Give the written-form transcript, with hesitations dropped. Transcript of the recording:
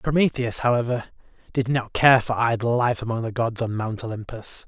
Prometheus, however, did not care for idle life among the gods on Mount Olympus.